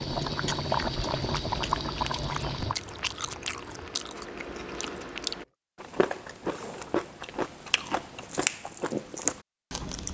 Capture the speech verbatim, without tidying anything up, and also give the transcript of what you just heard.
(no speech)